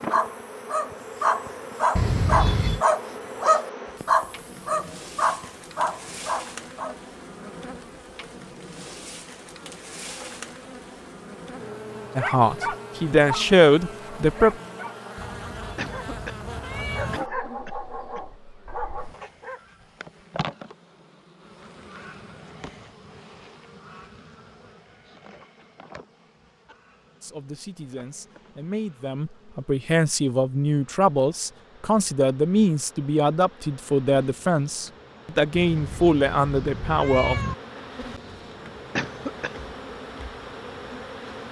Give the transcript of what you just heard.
A heart. He then showed the of the citizens and made them, apprehensive of new troubles, consider the means to be adopted for their defense, but again fully under the power of